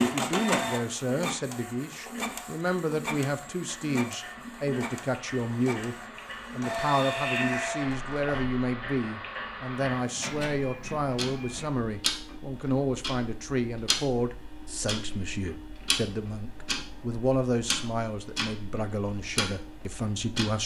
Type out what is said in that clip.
If you do not go, sir, said De Guiche, remember that we have 2 steeds able to catch your mule, and the power of having you seized wherever you may be, and then I swear your trial will be summary. One can always find a tree and a ford. Thanks, monsieur, said the monk, with one of those smiles that made Bragelonne shudder. I fancy to ask